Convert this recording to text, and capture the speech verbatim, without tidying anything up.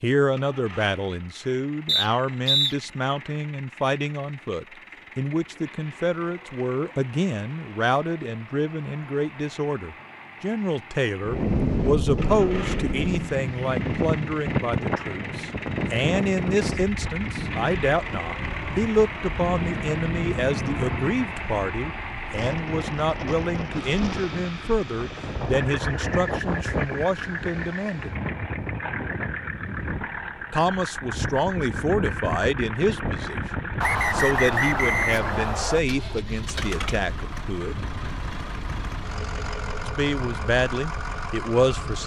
Here another battle ensued, our men dismounting and fighting on foot, in which the Confederates were again routed and driven in great disorder. General Taylor was opposed to anything like plundering by the troops, and in this instance, I doubt not, he looked upon the enemy as the aggrieved party and was not willing to injure them further than his instructions from Washington demanded. Thomas was strongly fortified in his position, so that he would have been safe against the attack of Hood. His was badly. It was for